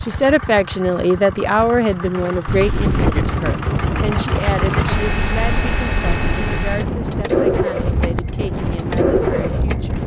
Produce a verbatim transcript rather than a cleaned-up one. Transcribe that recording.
She said affectionately that the hour had been one of great interest to her, and she added that she would be glad to be consulted in regard to the steps I contemplated taking in my literary future.